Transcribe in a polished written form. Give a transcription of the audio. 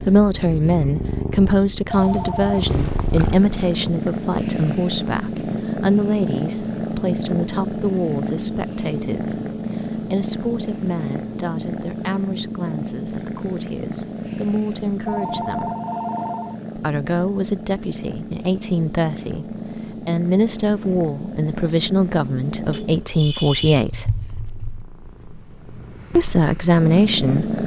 The military men composed a kind of diversion in imitation of a fight on horseback, and the ladies, placed on the top of the walls as spectators, in a sportive manner darted their amorous glances at the courtiers, the more to encourage them. Arago was a deputy in 1830, and Minister of War in the Provisional Government of 1848. A closer examination